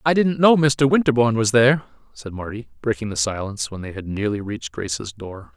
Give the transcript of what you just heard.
"I didn't know Mr. Winterbourne was there," said Marty, breaking the silence when they had nearly reached Grace's door.